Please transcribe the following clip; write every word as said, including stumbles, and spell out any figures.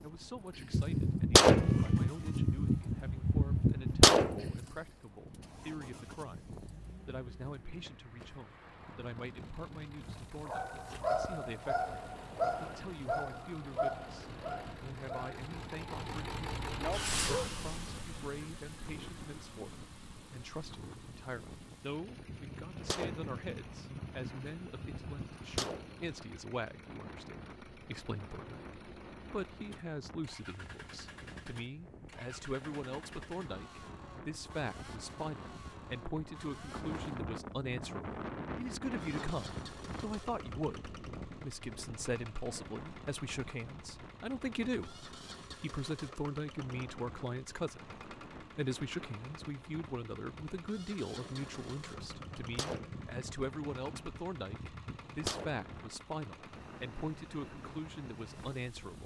I was so much excited and enabled by my own ingenuity in having formed an intelligible and practicable theory of the crime, that I was now impatient to reach home, that I might impart my news to Thorndyke and see how they affect me. I tell you how I feel your goodness. Nor have I any thank offering to you. Nope. I promise to be brave and patient henceforth, and trust you entirely. Though we've got to stand on our heads, as men of intellect should. Ansty is a wag, you understand, explained Thorndyke. But he has lucidity in voice. To me, as to everyone else but Thorndyke, this fact was final, and pointed to a conclusion that was unanswerable. It is good of you to come, though I thought you would, Miss Gibson said impulsively, as we shook hands. I don't think you do. He presented Thorndyke and me to our client's cousin, and as we shook hands, we viewed one another with a good deal of mutual interest. To me, as to everyone else but Thorndyke, this fact was final, and pointed to a conclusion that was unanswerable.